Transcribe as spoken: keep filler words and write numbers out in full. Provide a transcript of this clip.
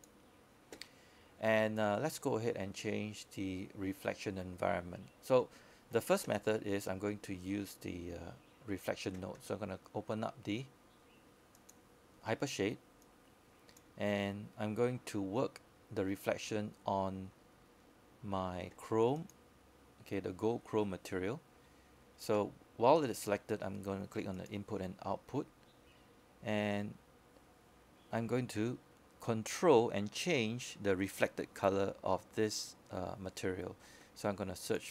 And uh, let's go ahead and change the reflection environment. So the first method is I'm going to use the uh, reflection node. So I'm going to open up the Hypershade, and I'm going to work the reflection on my chrome, okay, the gold chrome material. So while it is selected, I'm going to click on the input and output, and I'm going to control and change the reflected color of this uh, material. So I'm going to search